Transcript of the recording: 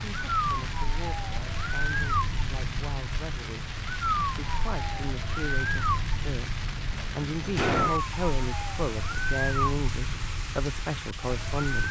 infection of the water sounding like wild revelry is quite in the curator's spirit, and indeed the whole poem is full of the daring English of a special correspondent.